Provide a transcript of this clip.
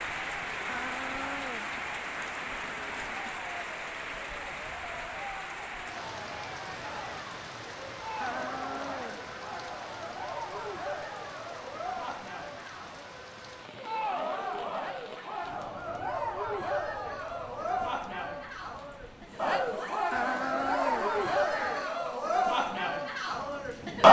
Oh. Oh. Oh.